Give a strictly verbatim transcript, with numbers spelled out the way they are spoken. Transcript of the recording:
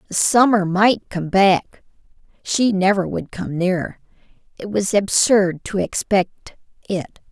Summer might come back. She never would come nearer. It was absurd to expect it.